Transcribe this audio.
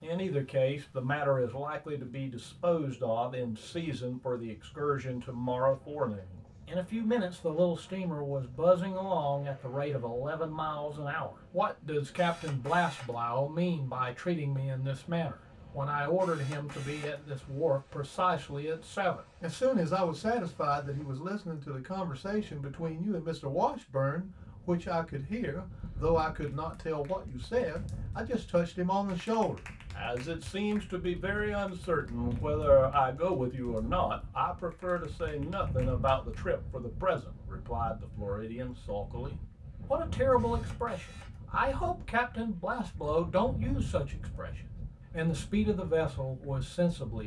In either case, the matter is likely to be disposed of in season for the excursion tomorrow forenoon. In a few minutes, the little steamer was buzzing along at the rate of 11 miles an hour. What does Captain Blastblow mean by treating me in this manner, when I ordered him to be at this wharf precisely at 7? As soon as I was satisfied that he was listening to the conversation between you and Mr. Washburn, which I could hear, though I could not tell what you said, I just touched him on the shoulder. As it seems to be very uncertain whether I go with you or not, I prefer to say nothing about the trip for the present, replied the Floridian sulkily. What a terrible expression. I hope Captain Blastblow don't use such expressions. And the speed of the vessel was sensibly